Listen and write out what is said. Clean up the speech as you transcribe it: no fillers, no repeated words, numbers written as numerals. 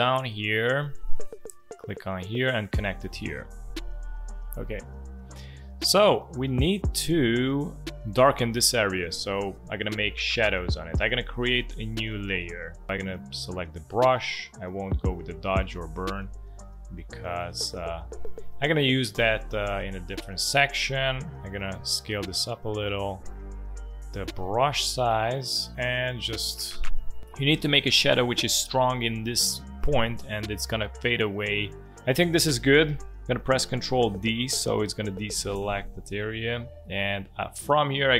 down here, click on here and connect it here. Okay, so we need to darken this area, so I'm gonna make shadows on it. I'm gonna create a new layer. I'm gonna select the brush. I won't go with the dodge or burn because I'm gonna use that in a different section. I'm gonna scale this up a little, the brush size, and just, you need to make a shadow which is strong in this point and it's gonna fade away. I think this is good. I'm gonna press Ctrl D, so it's gonna deselect that area, and from here I'm